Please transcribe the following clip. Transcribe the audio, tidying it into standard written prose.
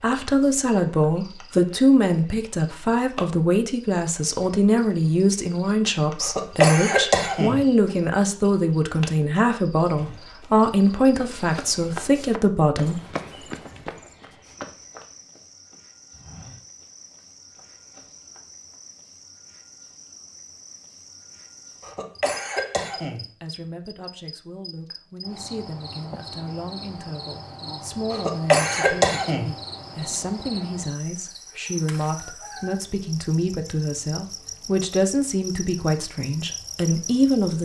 After the salad bowl, the two men picked up 5 of the weighty glasses ordinarily used in wine shops and which, while looking as though they would contain half a bottle, are in point of fact so thick at the bottom as remembered objects will look when we see them again after a long interval, smaller than I had supposed to be. There's something in his eyes, she remarked, not speaking to me but to herself, which doesn't seem to be quite strange, and even of the